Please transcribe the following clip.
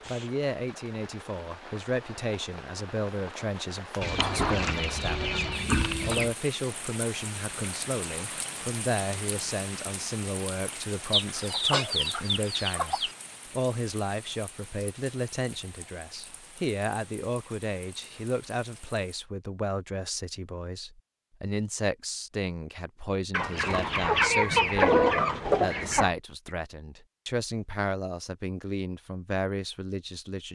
By the year 1884, his reputation as a builder of trenches and forts was firmly established. Although official promotion had come slowly, from there he was sent on similar work to the province of Tonkin, Indochina. All his life, Joffre paid little attention to dress. Here, at the awkward age, he looked out of place with the well-dressed city boys. An insect's sting had poisoned his left eye so severely that the sight was threatened. Interesting parallels have been gleaned from various religious literature